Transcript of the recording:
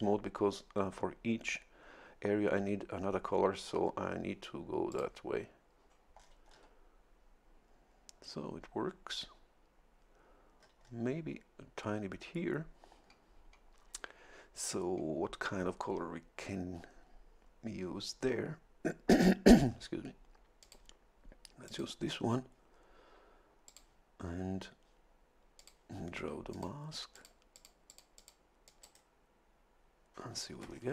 mode, because for each area I need another color, so I need to go that way. So it works. Maybe a tiny bit here. So what kind of color we can use there? Excuse me. Let's use this one and draw the mask and see what we get.